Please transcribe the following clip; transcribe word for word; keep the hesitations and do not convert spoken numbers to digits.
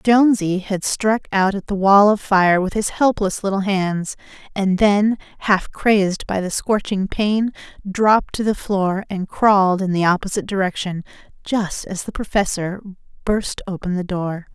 Jonesy had struck out at the wall of fire with his helpless little hands, and then, half crazed by the scorching pain, dropped to the floor and crawled in the opposite direction, just as the professor burst open the door.